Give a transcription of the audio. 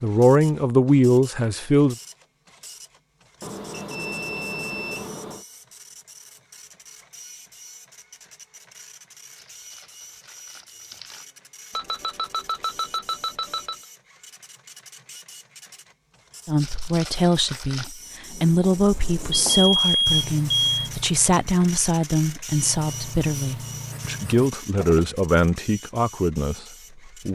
The roaring of the wheels has filled where a tail should be, and Little Bo Peep was so heartbroken that she sat down beside them and sobbed bitterly. Gilt letters of antique awkwardness